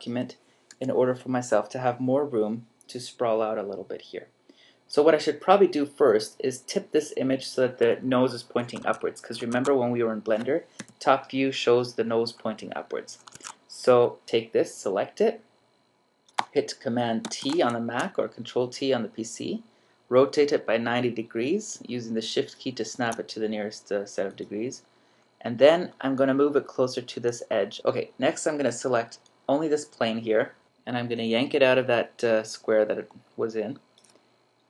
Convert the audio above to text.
document in order for myself to have more room to sprawl out a little bit here. So what I should probably do first is tip this image so that the nose is pointing upwards, because remember when we were in Blender, top view shows the nose pointing upwards. So take this, select it, hit Command T on the Mac or Control T on the PC, rotate it by 90 degrees using the Shift key to snap it to the nearest set of degrees, and then I'm going to move it closer to this edge. Okay, next I'm going to select only this plane here, and I'm going to yank it out of that square that it was in.